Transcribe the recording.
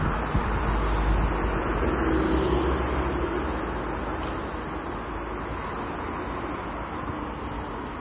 (no speech)